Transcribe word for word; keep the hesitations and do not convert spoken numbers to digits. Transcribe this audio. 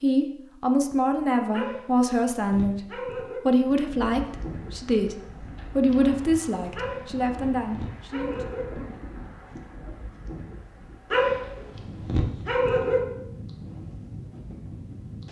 He, almost more than ever, was her standard. What he would have liked, she did. What he would have disliked, she left undone. She lived.